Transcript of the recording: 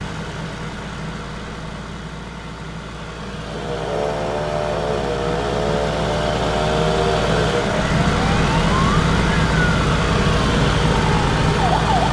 (no speech)